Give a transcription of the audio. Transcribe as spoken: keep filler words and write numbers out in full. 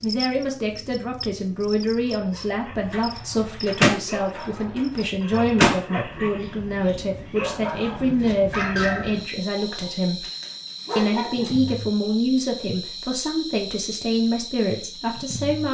Miseremus Dexter dropped his embroidery on his lap and laughed softly to himself with an impish enjoyment of my poor little narrative, which set every nerve in me on edge as I looked at him. And I had been eager for more news of him, for something to sustain my spirits, after so much